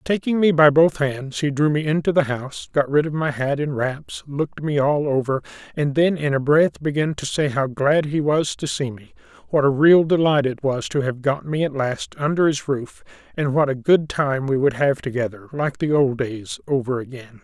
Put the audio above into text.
Taking me by both hands, he drew me into the house, got rid of my hat and wraps, looked me all over, and then in a breath began to say how glad he was to see me, what a real delight it was to have got me at last under his roof, and what a good time we would have together, like the old days over again.